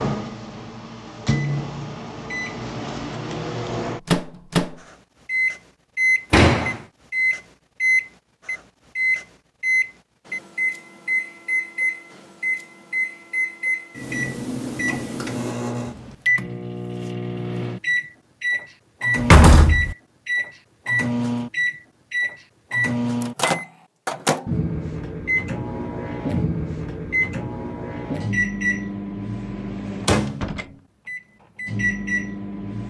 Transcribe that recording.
(no speech)